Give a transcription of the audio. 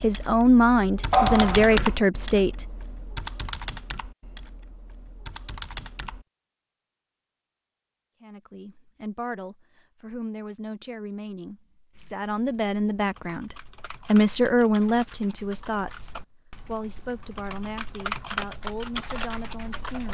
His own mind is in a very perturbed state. Mechanically, and Bartle, for whom there was no chair remaining, sat on the bed in the background, and Mr. Irwin left him to his thoughts, while he spoke to Bartle Massey about old Mr. Donnithorne's funeral.